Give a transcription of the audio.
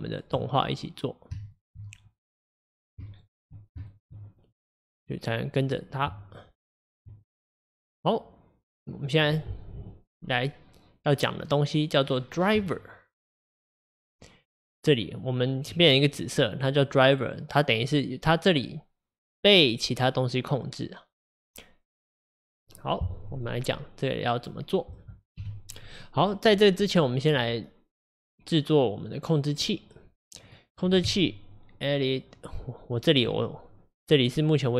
我们的动画一起做，就才能跟着它。好，我们现在来要讲的东西叫做 driver。这里我们变成一个紫色，它叫 driver， 它等于是它这里被其他东西控制。好，我们来讲这个要怎么做。好，在这之前，我们先来制作我们的控制器。控制器 edit， 我这里是目前为止